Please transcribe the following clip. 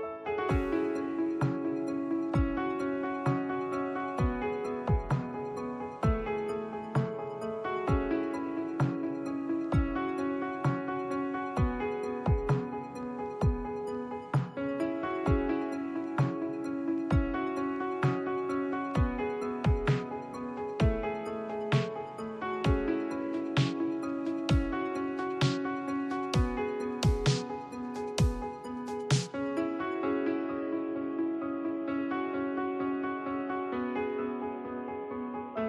(no speech)